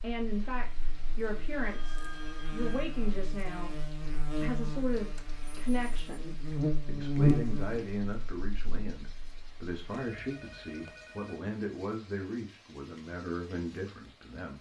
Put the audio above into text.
And in fact, your appearance, your waking just now, has a sort of connection. Explained anxiety enough to reach land. But as far as she could see, what land it was they reached was a matter of indifference to them.